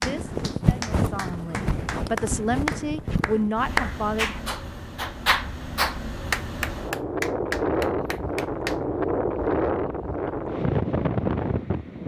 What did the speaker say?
This was said most solemnly, but the solemnity would not have bothered